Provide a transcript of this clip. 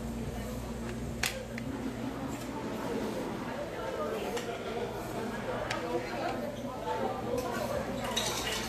(no speech)